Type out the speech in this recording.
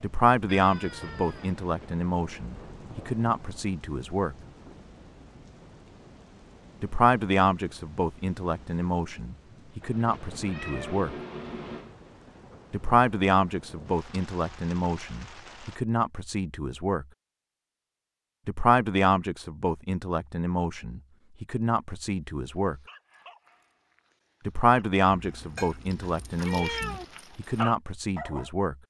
Deprived of the objects of both intellect and emotion, he could not proceed to his work. Deprived of the objects of both intellect and emotion, he could not proceed to his work. Deprived of the objects of both intellect and emotion, he could not proceed to his work. Deprived of the objects of both intellect and emotion, he could not proceed to his work. Deprived of the objects of both intellect and emotion, he could not proceed to his work.